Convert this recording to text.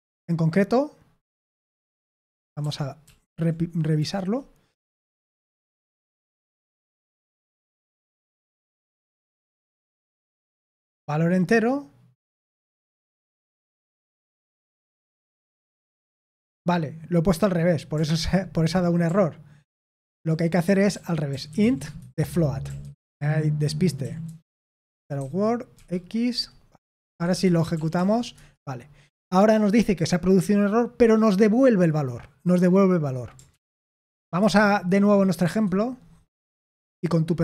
En concreto, vamos a revisarlo. Valor entero. Vale, lo he puesto al revés, por eso ha dado un error. Lo que hay que hacer es al revés. Int de float. Despiste. Hello world, X. Ahora sí lo ejecutamos. Vale. Ahora nos dice que se ha producido un error, pero nos devuelve el valor. Nos devuelve el valor. Vamos a de nuevo nuestro ejemplo. Y con tu